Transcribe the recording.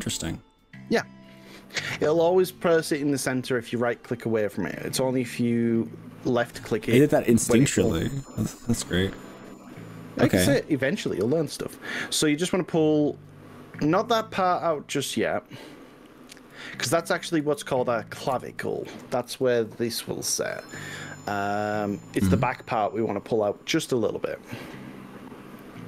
Interesting. Yeah. It'll always press it in the center if you right-click away from it. It's only if you left-click it. They did that instinctually. That's great. Like I said, eventually you'll learn stuff. So you just want to pull, not that part out just yet, because that's actually what's called a clavicle. That's where this will set. It's the back part we want to pull out just a little bit.